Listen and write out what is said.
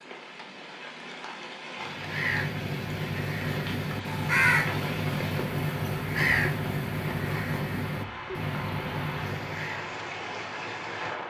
(no speech)